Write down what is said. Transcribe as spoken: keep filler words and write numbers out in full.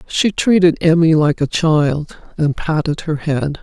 She treated Emmy like a child and patted her head.